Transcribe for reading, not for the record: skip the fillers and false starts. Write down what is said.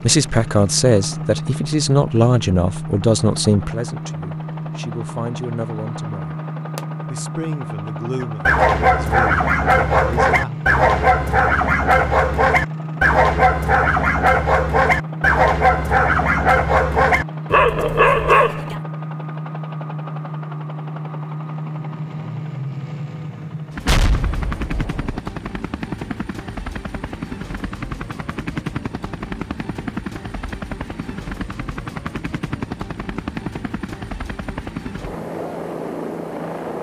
Mrs. Packard says that if it is not large enough or does not seem pleasant to you, she will find you another one tomorrow. We spring from the gloom of the